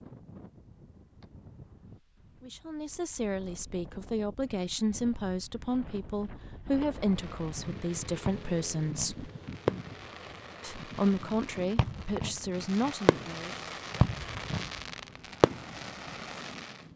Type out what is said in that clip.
We shall necessarily speak of the obligations imposed upon people who have intercourse with these different persons. On the contrary, the purchaser is not in the